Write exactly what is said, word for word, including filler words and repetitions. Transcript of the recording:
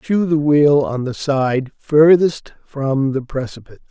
to the wheel on the side furthest from the precipice.